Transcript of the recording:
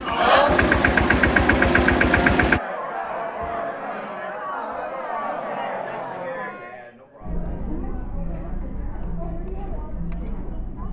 (no speech)